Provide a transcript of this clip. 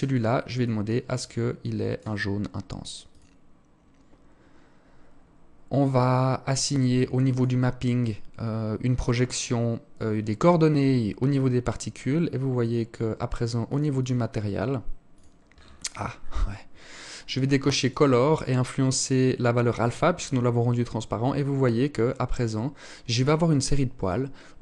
Celui-là, je vais demander à ce qu'il ait un jaune intense. On va assigner au niveau du mapping une projection des coordonnées au niveau des particules. Et vous voyez qu'à présent, au niveau du matériel, je vais décocher Color et influencer la valeur alpha puisque nous l'avons rendu transparent. Et vous voyez qu'à présent, je vais avoir une série de poils